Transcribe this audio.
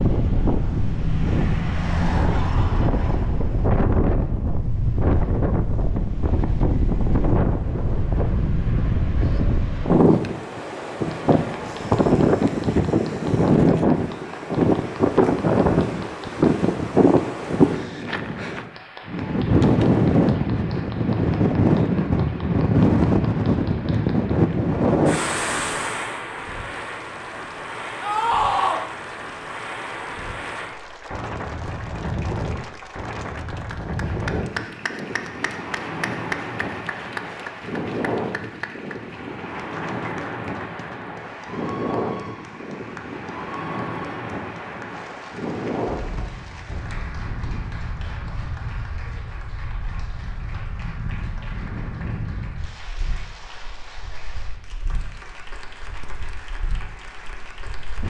(no speech)